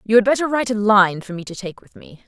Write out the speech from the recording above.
You had better write a line for me to take with me.